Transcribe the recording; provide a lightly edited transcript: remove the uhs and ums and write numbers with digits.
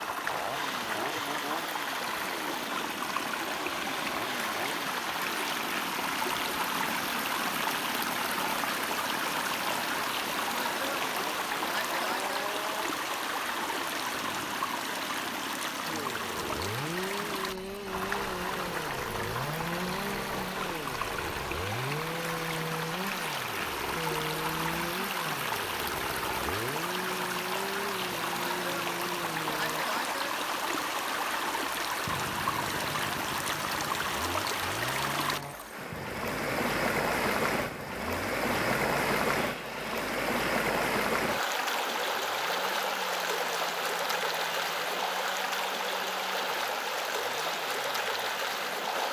(no speech)